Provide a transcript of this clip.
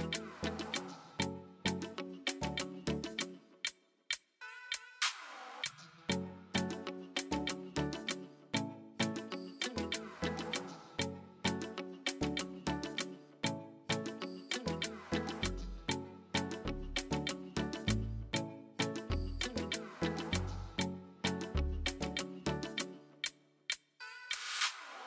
(no speech)